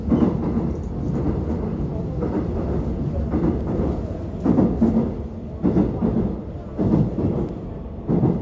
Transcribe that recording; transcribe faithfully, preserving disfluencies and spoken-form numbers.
(no speech)